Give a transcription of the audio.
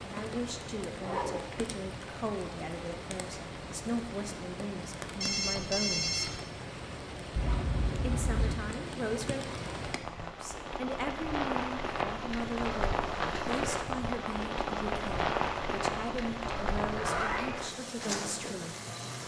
I wish to avoid a bitter cold yellow person. This northwesterly wind is coming to my bones. In summertime, rose red perhaps, and every morning before her mother awoke, placed by her bed a bouquet, which had in it a rose from each of the rose tree.